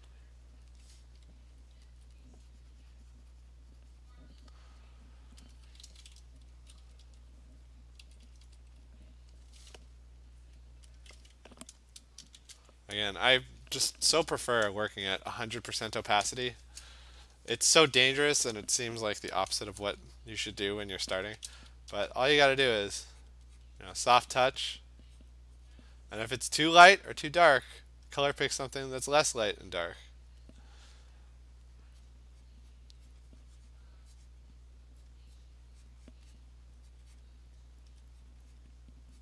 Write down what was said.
Again, I just so prefer working at 100% opacity. It's so dangerous, and it seems like the opposite of what you should do when you're starting. But all you got to do is, soft touch. And if it's too light or too dark, color pick something that's less light and dark.